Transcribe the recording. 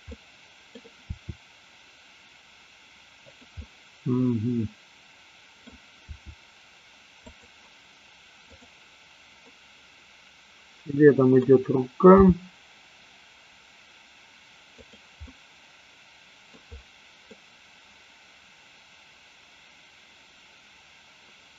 Следом идет рука.